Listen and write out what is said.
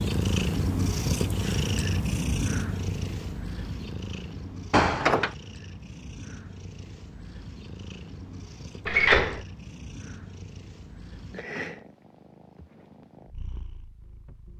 (no speech)